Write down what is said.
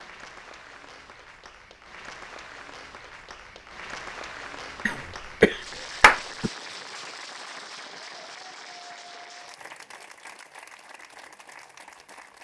(no speech)